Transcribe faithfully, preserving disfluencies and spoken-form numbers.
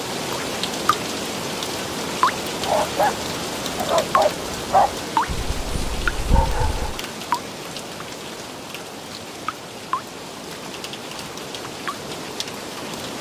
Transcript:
(no speech)